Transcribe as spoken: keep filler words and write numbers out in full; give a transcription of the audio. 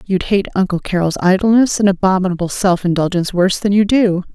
You'd hate Uncle Carol's idleness and abominable self-indulgence worse than you do.